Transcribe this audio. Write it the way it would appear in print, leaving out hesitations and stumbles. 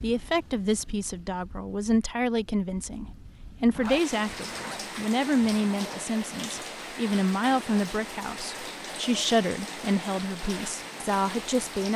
The effect of this piece of doggerel was entirely convincing, and for days afterward, whenever Minnie met the Simpsons, even a mile from the brick house, she shuddered and held her peace. Zara had just been